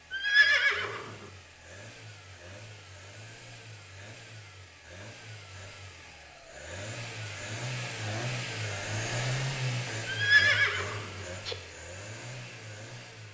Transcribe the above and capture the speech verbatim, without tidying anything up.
(no speech)